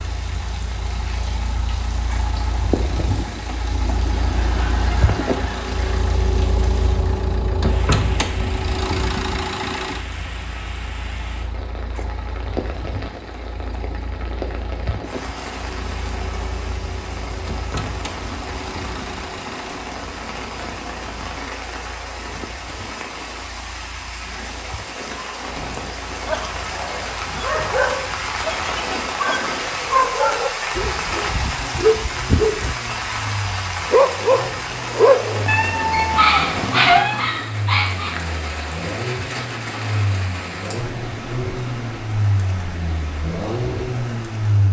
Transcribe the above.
(no speech)